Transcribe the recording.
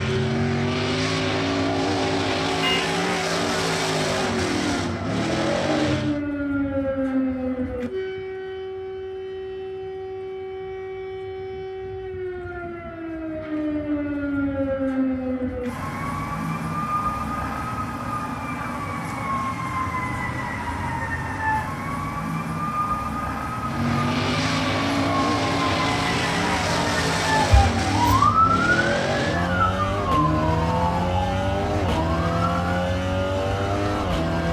(no speech)